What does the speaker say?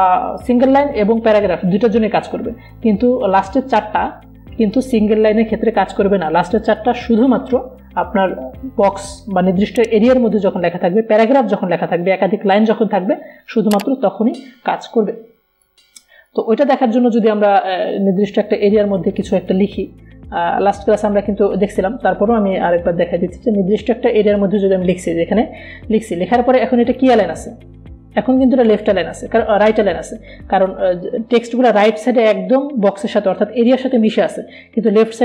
Single line এবং paragraph দুইটার জন্য কাজ করবে, কিন্তু লাস্টের 4টা কিন্তু সিঙ্গেল লাইনের ক্ষেত্রে কাজ করবে না। লাস্টের 4টা শুধুমাত্র আপনার বক্স বা নির্দিষ্ট এরিয়ার মধ্যে যখন লেখা থাকবে, প্যারাগ্রাফ যখন লেখা থাকবে, একাধিক লাইন যখন থাকবে শুধুমাত্র তখনই কাজ করবে। তো ওইটা দেখার জন্য যদি আমরা নির্দিষ্ট একটা এরিয়ার মধ্যে কিছু একটা লিখি, লাস্ট ক্লাসে আমরা কিন্তু দেখছিলাম, তারপরেও আমি আরেকবার দেখাই দিচ্ছি যে নির্দিষ্ট একটা এরিয়ার মধ্যে যদি আমি লিখছি, যেখানে লিখছি, লেখার পরে এখন এটা কি লাইন আছে, এখন কিন্তু এটা লেফট লাইন আছে, কারণ রাইট লাইন আছে, কারণ টেক্সটগুলো রাইট সাইডে একদম বক্সের সাথে অর্থাৎ এরিয়ার সাথে মিশে আছে, কিন্তু লেফট